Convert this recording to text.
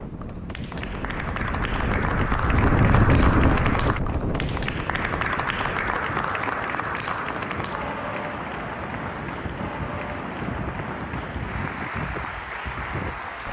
(no speech)